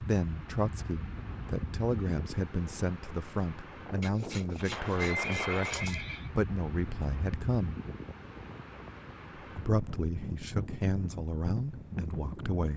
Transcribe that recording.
Then Trotsky that telegrams had been sent to the front announcing the victorious insurrection, but no reply had come. Abruptly he shook hands all around and walked away.